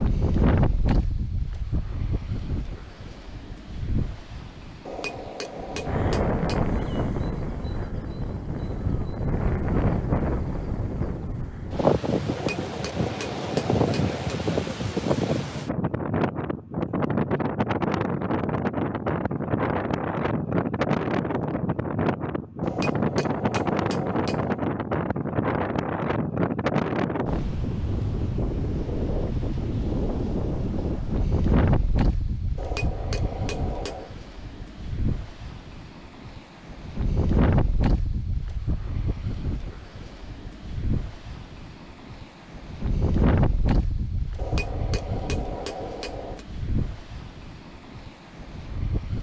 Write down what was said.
(no speech)